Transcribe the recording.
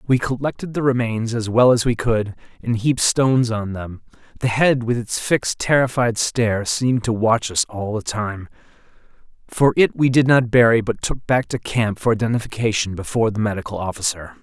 We collected the remains as well as we could and heaped stones on them. The head, with its fixed, terrified stare, seemed to watch us all the time. For it we did not bury but took back to camp for identification before the medical officer.